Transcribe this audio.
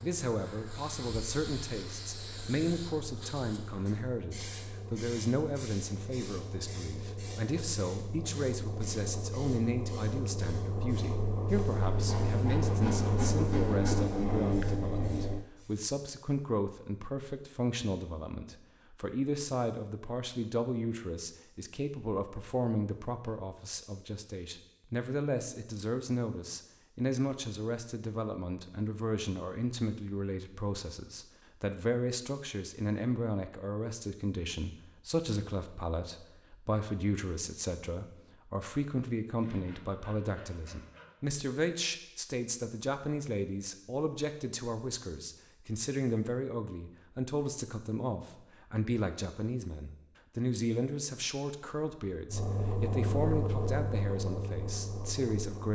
It is, however, possible that certain tastes may in the course of time become inherited, though there is no evidence in favor of this belief, and if so, each race would possess its own innate ideal standard of beauty. Here perhaps we have an instance of a simple arrest of embryonic development, with subsequent growth and perfect functional development, for either side of the partially double uterus is capable of performing the proper office of gestation. Nevertheless, it deserves notice, inasmuch as arrested development and reversion are intimately related processes, that various structures in an embryonic or arrested condition, such as a cleft palate, bifid uterus, etc., are frequently accompanied by polydactylism. Mr. Veitch states that the Japanese ladies all objected to our whiskers, considering them very ugly, and told us to cut them off, and be like Japanese men. The New Zealanders have short curled beards, yet they formerly plucked out the hairs on the face, series of